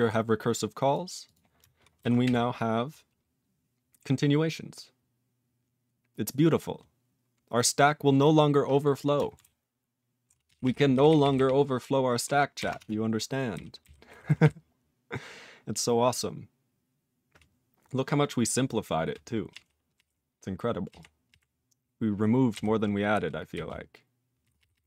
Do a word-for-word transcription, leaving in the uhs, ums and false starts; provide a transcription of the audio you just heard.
have recursive calls, and we now have continuations. It's beautiful. Our stack will no longer overflow. We can no longer overflow our stack, chat. You understand? It's so awesome. Look how much we simplified it, too. It's incredible. We removed more than we added, I feel like.